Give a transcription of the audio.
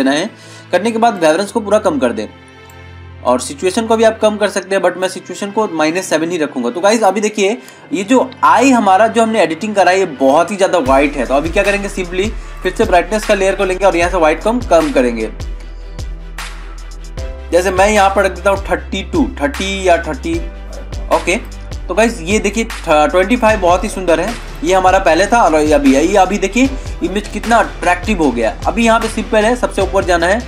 देना है। करने के बाद वाइब्रेंस को पूरा कम कर दें और सिचुएशन को भी आप कम कर सकते हैं, बट मैं सिचुएशन को -7 ही रखूंगा। तो गाइज अभी देखिए ये जो आई हमारा जो हमने एडिटिंग करा है ये बहुत ही ज़्यादा वाइट है। तो अभी क्या करेंगे, सिंपली फिर से ब्राइटनेस का लेयर को लेंगे और यहाँ से वाइट को हम कम करेंगे। जैसे मैं यहाँ पर रख देता हूँ 30 या 30। ओके, तो गाइज ये देखिए 25 बहुत ही सुंदर है। ये हमारा पहले था और अभी है। ये अभी देखिए इमेज कितना अट्रैक्टिव हो गया। अभी यहाँ पे सिंपल है, सबसे ऊपर जाना है